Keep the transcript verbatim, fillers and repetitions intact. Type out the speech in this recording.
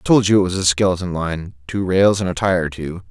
Told you it was a skeleton line. Two rails and a tire or two.